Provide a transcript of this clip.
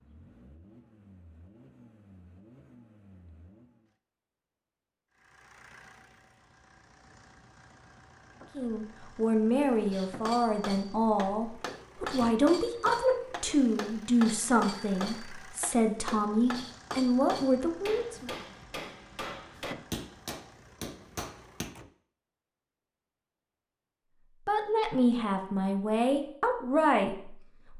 Were merrier far than all. But why don't the other two do something? Said Tommy. And what were the words? But let me have my way outright.